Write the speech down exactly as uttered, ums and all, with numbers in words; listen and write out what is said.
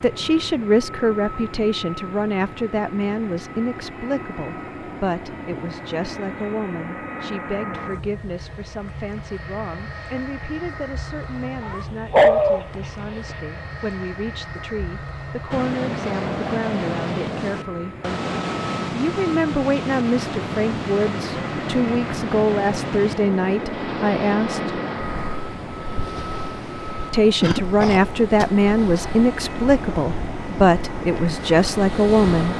That she should risk her reputation to run after that man was inexplicable, but it was just like a woman. She begged forgiveness for some fancied wrong, and repeated that a certain man was not guilty of dishonesty. When we reached the tree, the coroner examined the ground around it carefully. "You remember waiting on Mister Frank Woods two weeks ago last Thursday night?" I asked. To run after that man was inexplicable, but it was just like a woman.